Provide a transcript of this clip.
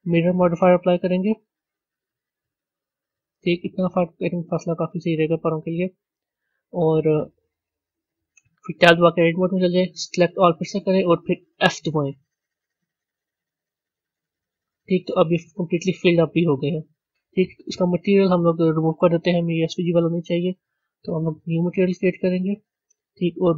Mirror modifier apply करेंगे। ठीक, इतना फासला काफ़ी सही रहेगा पैरों के लिए। और फिर टैब दबा के एडिट मोड में चल जाए, सिलेक्ट ऑल फिर से करें और फिर F दबाएं। ठीक, तो अब ये कम्प्लीटली फिल्ड अप भी हो गए हैं। ठीक, इसका मटेरियल हम लोग रिमूव कर देते हैं, हमें SVG वाला नहीं चाहिए, तो हम लोग न्यू मटेरियल क्रिएट करेंगे। ठीक, और